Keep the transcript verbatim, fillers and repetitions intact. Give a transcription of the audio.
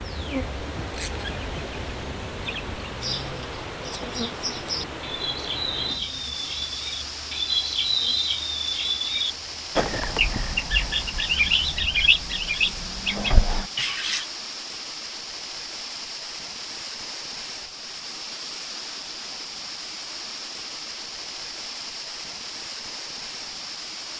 (no speech)